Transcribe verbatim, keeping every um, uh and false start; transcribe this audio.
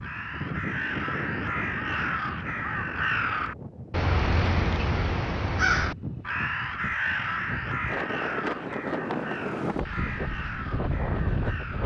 (no speech)